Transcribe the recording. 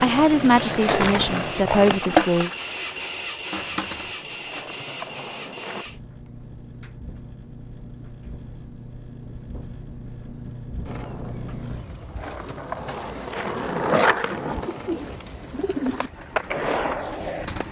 I had His Majesty's permission to step over this wall.